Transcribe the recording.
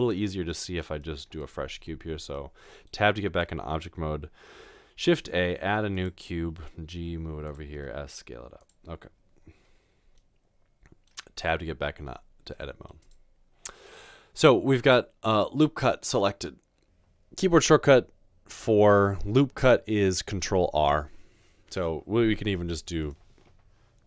little easier to see if I just do a fresh cube here. So tab to get back in object mode, Shift A, add a new cube, G, move it over here, S, scale it up. Okay. Tab to get back into edit mode. So we've got loop cut selected. Keyboard shortcut for loop cut is Control R. So we can even just do